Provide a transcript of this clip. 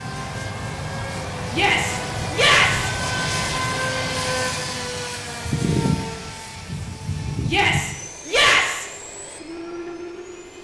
Yes! Yes! Yes!